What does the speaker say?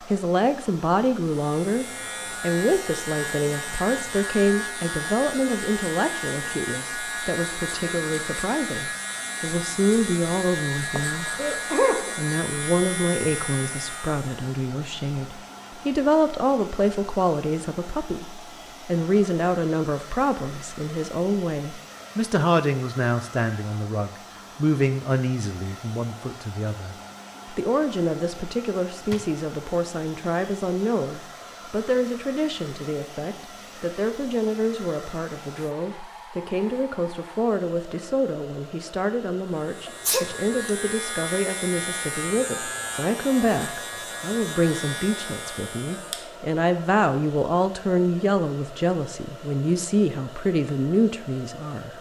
His legs and body grew longer, and with this lengthening of parts there came a development of intellectual acuteness that was particularly surprising. It will soon be all over with now, and not one of my acorns has sprouted under your shade. He developed all the playful qualities of a puppy, and reasoned out a number of problems in his own way. Mr. Harding was now standing on the rug, moving uneasily from one foot to the other. The origin of this particular species of the porcine tribe is unknown, but there is a tradition to the effect that their progenitors were a part of the drove that came to the coast of Florida with De Soto when he started on the march which ended with the discovery of the Mississippi River. When I come back, I will bring some beach nuts with me, and I vow you will all turn yellow with jealousy when you see how pretty the new trees are.